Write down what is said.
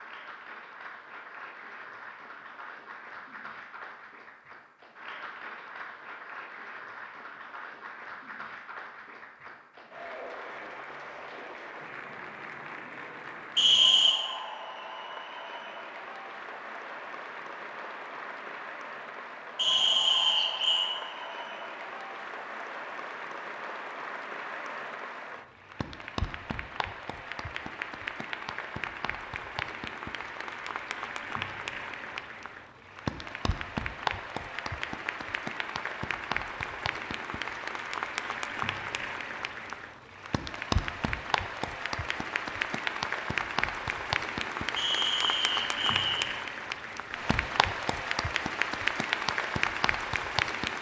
(no speech)